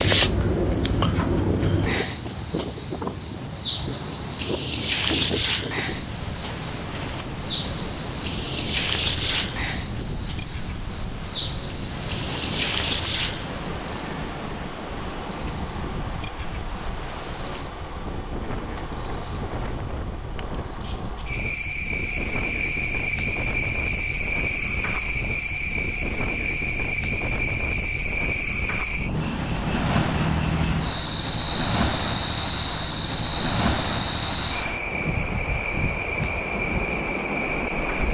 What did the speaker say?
(no speech)